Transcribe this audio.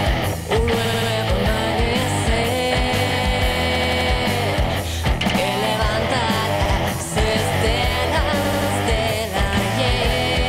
(no speech)